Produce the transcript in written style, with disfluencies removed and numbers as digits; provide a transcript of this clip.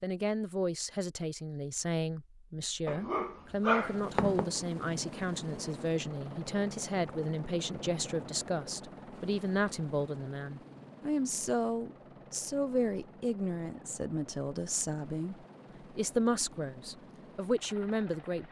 Then again the voice hesitatingly, saying, "Monsieur?" Clement could not hold the same icy countenance as Virginie. He turned his head with an impatient gesture of disgust, but even that emboldened the man. "I am so very ignorant," said Mathilde, sobbing. "It's the musk rose, of which you remember the great